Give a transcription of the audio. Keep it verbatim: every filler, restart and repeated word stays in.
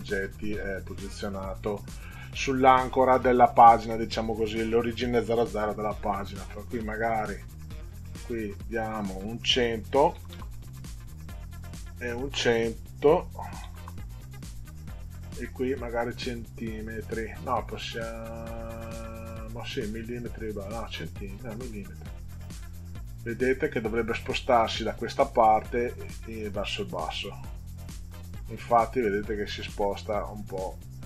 oggetti è posizionato sull'ancora della pagina, diciamo così, l'origine zero zero della pagina. Per cui magari qui diamo un cento e un cento e qui magari centimetri, no, possiamo, sì, millimetri, no, centimetri, no, millimetri. Vedete che dovrebbe spostarsi da questa parte e verso il basso. Infatti vedete che si sposta un po'